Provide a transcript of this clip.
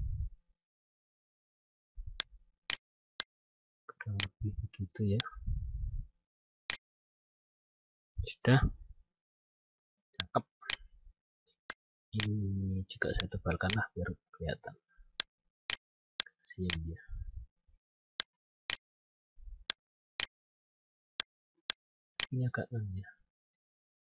kurang lebih begitu ya. Sudah cakep. Ini juga saya tebalkan lah biar kelihatan, kasihan dia. Ini agak ya.